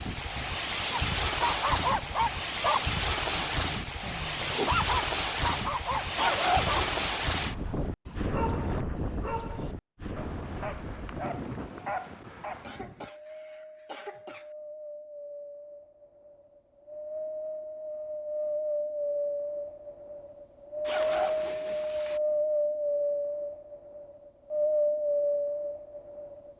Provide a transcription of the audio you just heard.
(no speech)